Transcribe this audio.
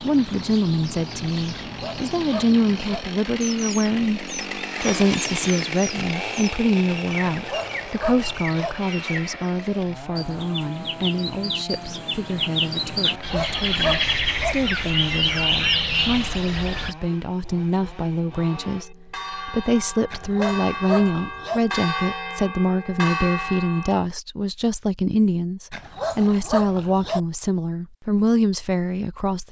One of the gentlemen said to me, "Is that a genuine Cape Liberty you're wearing?" 'Twas Aunt Cecile's red one, and pretty near wore out. The Coast Guard cottages are a little farther on, and an old ship's figurehead of a Turk in a turban stared at them over the wall. My silly head was banged often enough by low branches, but they slipped through like running elk. Red Jacket said the mark of my bare feet in the dust was just like an Indian's, and my style of walking was similar. From William's Ferry across the